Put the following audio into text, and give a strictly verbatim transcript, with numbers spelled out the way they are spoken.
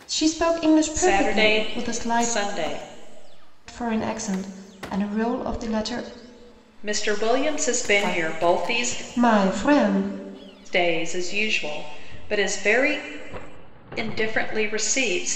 She spoke English perfectly, Saturday, with a slight Sunday. foreign accent and a roll of the letter. Mister Williams has been I, here both these my friend days as usual, but is very indifferently received.